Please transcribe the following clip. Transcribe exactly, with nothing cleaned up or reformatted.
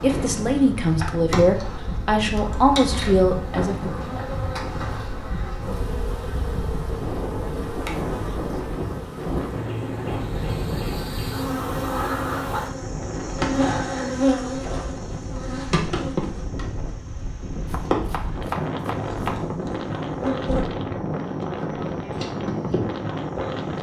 If this lady comes to live here, I shall almost feel as if...